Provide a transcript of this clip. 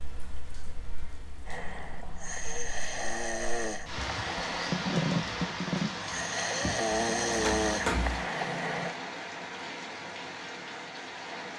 (no speech)